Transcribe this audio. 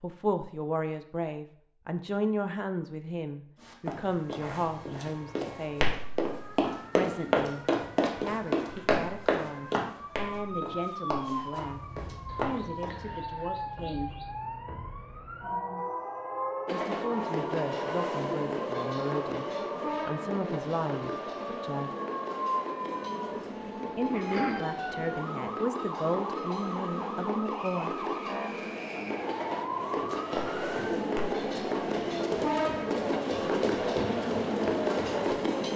Pull forth your warriors brave, and join your hands with him who comes your hearth and homes to save. Presently, Paris picked out a card, and the gentleman in black handed it to the Dwarf King. Mr. Thornton Birch is often boastful and melodious, and some of his lines, such as "In her neat black turban hat was the gold green wool of a macaw,"